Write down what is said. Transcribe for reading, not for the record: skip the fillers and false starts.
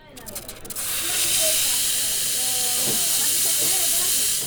(no speech)